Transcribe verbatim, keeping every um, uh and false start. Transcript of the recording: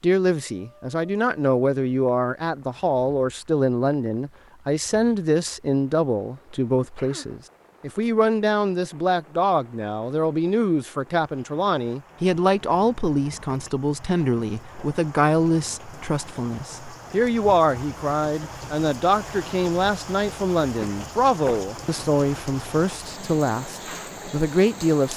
Dear Livesey, as I do not know whether you are at the Hall or still in London, I send this in double to both places. If we run down this black dog now, there'll be news for Captain Trelawney. He had liked all police constables tenderly, with a guileless trustfulness. Here you are, he cried, and the doctor came last night from London. Bravo! The story from first to last, with a great deal of